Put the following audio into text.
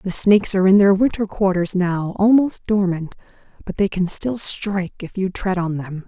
The snakes are in their winter quarters now, almost dormant, but they can still strike if you tread on them.